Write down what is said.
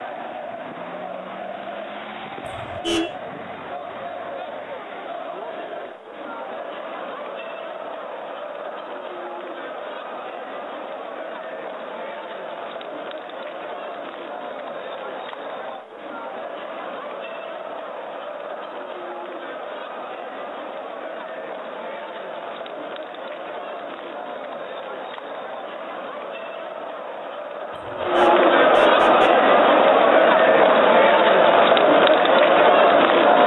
(no speech)